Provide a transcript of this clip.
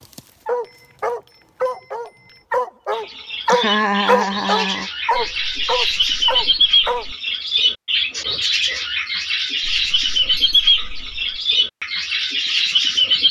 (no speech)